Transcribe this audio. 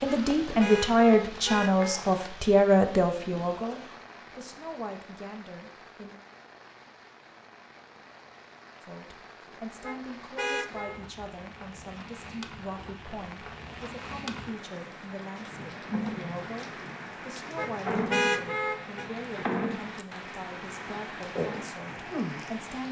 In the deep and retired channels of Tierra del Fuego, the snow-white gander and standing close by each other on some distant rocky point is a common feature in the landscape of Fuego. The snow-white gander invariably accompanied by his black-haired consort and standing